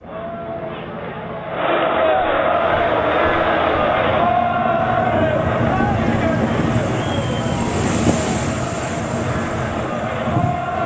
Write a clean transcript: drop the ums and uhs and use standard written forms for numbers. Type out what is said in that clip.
(no speech)